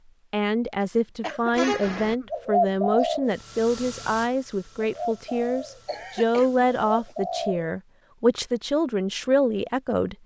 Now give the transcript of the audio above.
And, as if to find a vent for the emotion that filled his eyes with grateful tears, Joe led off the cheer, which the children shrilly echoed.